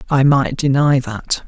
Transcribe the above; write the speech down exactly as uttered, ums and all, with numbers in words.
I might deny that.